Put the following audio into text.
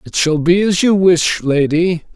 "It shall be as you wish, lady,"